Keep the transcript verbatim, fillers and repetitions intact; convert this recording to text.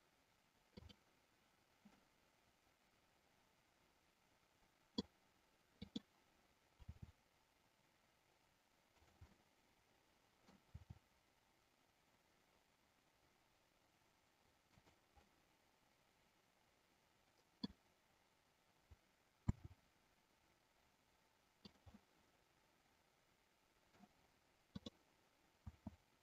(no speech)